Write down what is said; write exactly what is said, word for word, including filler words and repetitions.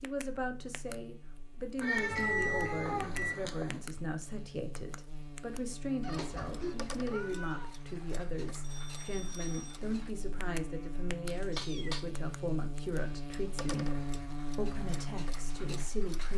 He was about to say, "The dinner is nearly over, and his reverence is now satiated," but restrained himself, and merely remarked to the others, "Gentlemen, don't be surprised at the familiarity with which our former curate treats me. Open attacks to the silly